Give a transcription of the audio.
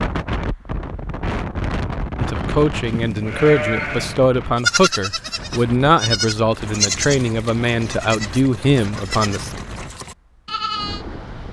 of coaching and encouragement bestowed upon Hooker would not have resulted in the training of a man to outdo him upon the